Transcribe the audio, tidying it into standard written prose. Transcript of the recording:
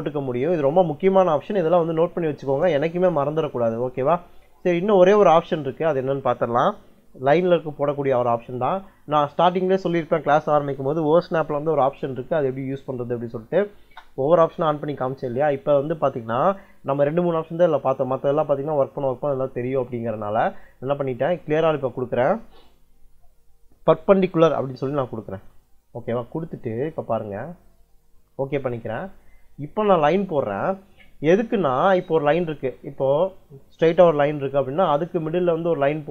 போட்டுக்க முடியும். இது ரொம்ப முக்கியமான ஆப்ஷன். இதெல்லாம் வந்து நோட் பண்ணி வச்சுக்கோங்க, எனக்குமே மறந்துடக்கூடாது. ஓகேவா? சரி, இன்னும் ஒரே ஒரு ஆப்ஷன் இருக்குது, அது என்னென்னு பார்த்துடலாம். லைனில் இருக்க போடக்கூடிய ஒரு ஆப்ஷன் தான். நான் ஸ்டார்டிங்லேயே சொல்லியிருப்பேன் கிளாஸ் ஆரம்பிக்கும் போது ஓஸ்னாப்பில் வந்து ஒரு ஆப்ஷன் இருக்குது, அது எப்படி யூஸ் பண்ணுறது அப்படின்னு சொல்லிட்டு ஒவ்வொரு ஆப்ஷனும் ஆன் பண்ணி காமிச்சேன் இல்லையா? இப்போ வந்து பார்த்திங்கன்னா நம்ம 2-3 ஆப்ஷன் தான் இதில் பார்த்தோம், மற்றதெல்லாம் பார்த்திங்கன்னா ஒர்க் பண்ண எல்லாம் தெரியும். அப்படிங்கிறனால என்ன பண்ணிட்டேன், கிளியராக இப்போ கொடுக்குறேன், பர்பண்டிகுலர் அப்படின்னு சொல்லி நான் கொடுக்குறேன். ஓகேவா? கொடுத்துட்டு இப்போ பாருங்கள், ஓகே பண்ணிக்கிறேன். இப்போ நான் லைன் போடுறேன். எதுக்குன்னா இப்போ ஒரு லைன் இருக்குது, இப்போது ஸ்ட்ரைட்டாக ஒரு லைன் இருக்குது அப்படின்னா அதுக்கு மிடில் வந்து ஒரு லைன்